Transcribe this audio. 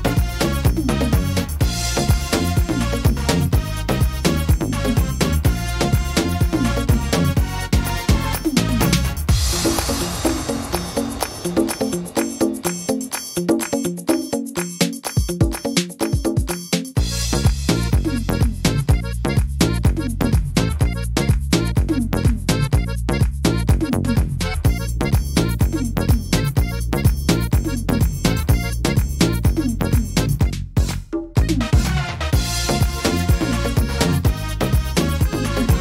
(no speech)